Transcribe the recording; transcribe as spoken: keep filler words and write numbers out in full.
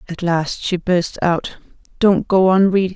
At last she burst out, "Don't go on, Reed.